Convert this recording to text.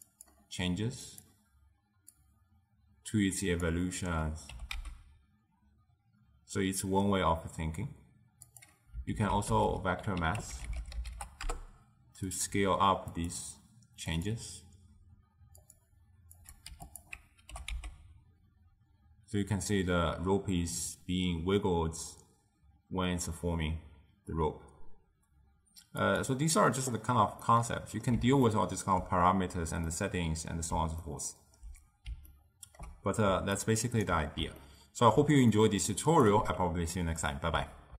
changes to its evolutions. So it's one way of thinking. You can also vector math to scale up these changes. So you can see the rope is being wiggled when it's forming the rope. So these are just the kind of concepts. You can deal with all these kind of parameters and the settings and so on and so forth. But that's basically the idea. So I hope you enjoyed this tutorial. I'll probably see you next time. Bye bye.